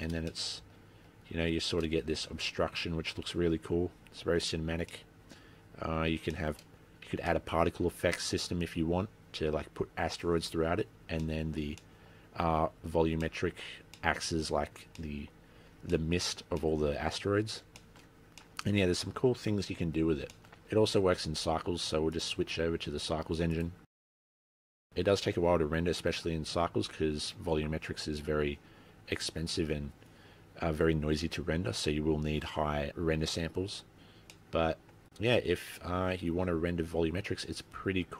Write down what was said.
and then it's, you know, you sort of get this obstruction, which looks really cool. It's very cinematic. You could add a particle effects system if you want to, like, put asteroids throughout it, and then the volumetric acts as like the mist of all the asteroids. And yeah, there's some cool things you can do with it. It also works in cycles, so we'll just switch over to the cycles engine. It does take a while to render, especially in cycles, because volumetrics is very expensive and very noisy to render, so you will need high render samples. But yeah, if you want to render volumetrics, it's pretty